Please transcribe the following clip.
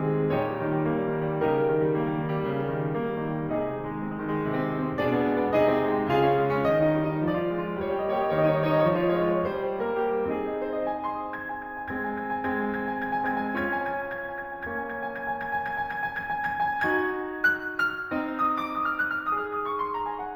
(no speech)